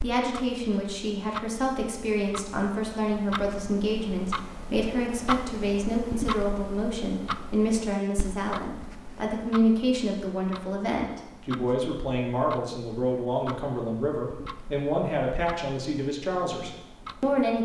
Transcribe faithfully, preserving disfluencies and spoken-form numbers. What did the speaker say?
The agitation which she had herself experienced on first learning her brother's engagement made her expect to raise no considerable emotion in Mister and Missus Allen by the communication of the wonderful event. Two boys were playing marbles in the road along the Cumberland River, and one had a patch on the seat of his trousers. Nor in any